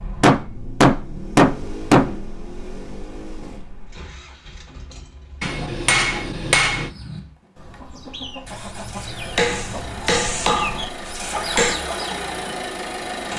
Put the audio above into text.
(no speech)